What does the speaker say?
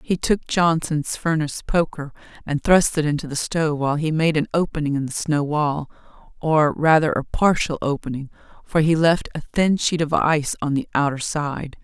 He took Johnson's furnace poker and thrust it into the stove while he made an opening in the snow wall, or rather a partial opening, for he left a thin sheet of ice on the outer side.